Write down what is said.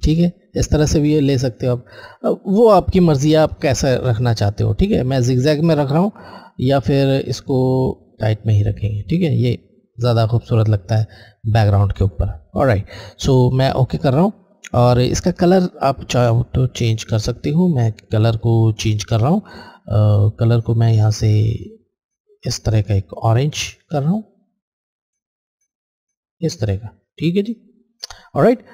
ठीक है, इस तरह से भी ये ले सकते हो आप, वो आपकी मर्ज़ी है आप कैसा रखना चाहते हो। ठीक है, मैं जिगजैग में रख रहा हूँ या फिर इसको टाइट में ही रखेंगे। ठीक है, ये ज़्यादा खूबसूरत लगता है बैकग्राउंड के ऊपर। ऑलराइट, सो मैं ओके कर रहा हूँ और इसका कलर आप चाहो तो चेंज कर सकते हो। मैं कलर को चेंज कर रहा हूँ, कलर को मैं यहाँ से इस तरह का एक ऑरेंज कर रहा हूँ, इस तरह का। ठीक है जी, ऑलराइट।